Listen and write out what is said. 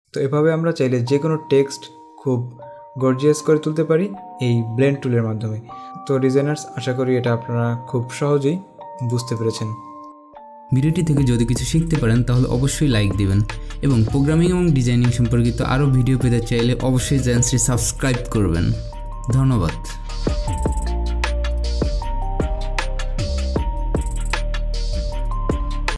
তো এভাবে আমরা চাইলে যে কোনো টেক্সট খুব গর্জিয়াস করে তুলতে পারি এই ব্লেন্ড টুলের মাধ্যমে। তো ডিজাইনার্স, আশা করি এটা আপনারা খুব সহজেই বুঝতে পেরেছেন। ভিডিওটি থেকে যদি কিছু শিখতে পারেন তাহলে অবশ্যই লাইক দিবেন, এবং প্রোগ্রামিং এবং ডিজাইনিং সম্পর্কিত আরও ভিডিও পেতে চাইলে অবশ্যই চ্যানেলটি সাবস্ক্রাইব করবেন। ধন্যবাদ।